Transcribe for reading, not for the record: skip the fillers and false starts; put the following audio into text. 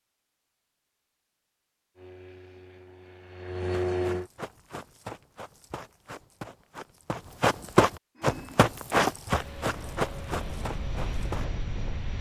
(no speech)